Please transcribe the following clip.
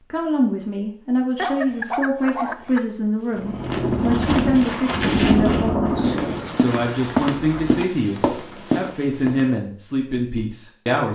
Come along with me, and I will show you the 4 greatest quizzes in the room. Once you've done the 50s, you know all my story. So I've just one thing to say to you. Have faith in him and sleep in peace.